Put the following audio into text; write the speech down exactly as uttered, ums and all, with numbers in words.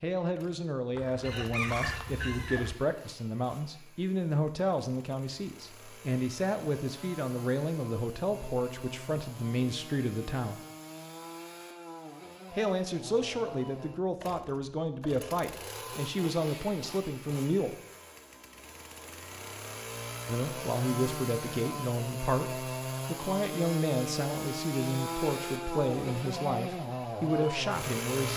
Hale had risen early, as everyone must, if he would get his breakfast in the mountains, even in the hotels and the county seats. And he sat with his feet on the railing of the hotel porch which fronted the main street of the town. Hale answered so shortly that the girl thought there was going to be a fight, and she was on the point of slipping from the mule. Well, while he whispered at the gate, knowing in part, the quiet young man silently seated in the porch would play in his life, he would have shot him where he